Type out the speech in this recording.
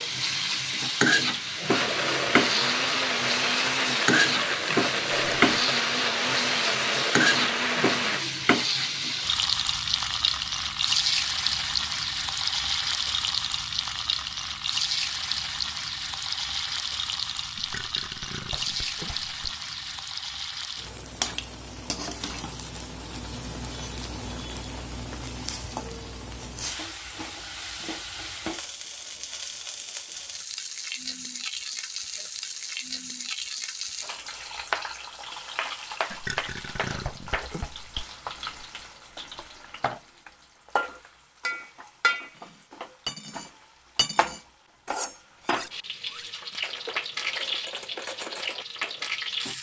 (no speech)